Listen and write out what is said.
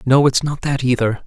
No, it's not that either.